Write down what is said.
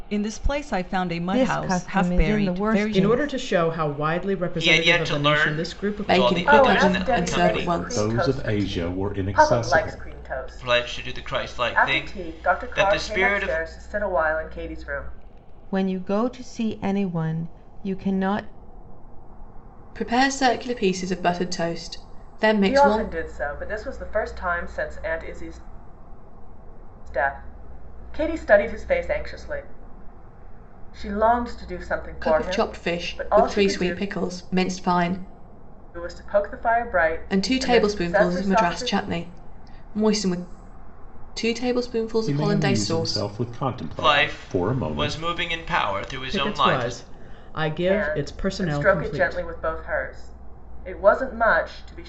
In this place I found a mud house, half buried. In order to show how widely representative of the nation this group of people those of Asia were inaccessible. Pledge to do the Christ-like thing. Tea, Dr. Carr came upstairs to sit a while in Katie's room. When you go to see anyone, you cannot... Prepare circular pieces of buttered toast. Then mix one... He often did so, but this was the first time since Aunt Izzie's death. Katie studied his face anxiously. She longed to do something for him. Cup of chopped fish with 3 sweet pickles, minced fine. It was to poke the fire bright. And 2 tablespoonfuls of Madras chutney. Moisten with 2 tablespoonfuls of hollandaise sauce. Life for a moment was moving in power through his own life. I give its personnel complete. Stroke it gently with both hers. It wasn't much, to be